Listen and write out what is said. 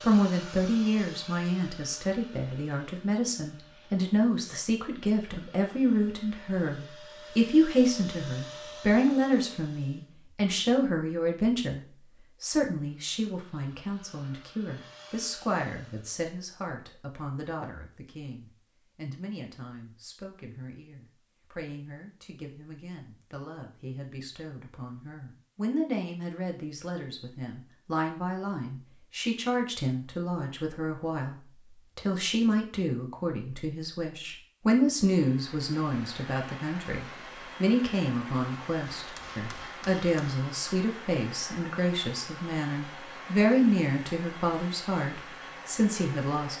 For more than 30 years my aunt has studied there the art of medicine, and knows the secret gift of every root and herb. If you hasten to her, bearing letters from me, and show her your adventure, certainly she will find counsel and cure." This squire had set his heart upon the daughter of the King, and many a time spoke in her ear, praying her to give him again the love he had bestowed upon her. When the dame had read these letters with him, line by line, she charged him to lodge with her a while, till she might do according to his wish. When this news was noised about the country, many came upon the quest. A damsel sweet of face and gracious of manner, very near to her father's heart, since he had lost